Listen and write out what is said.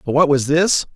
What was this?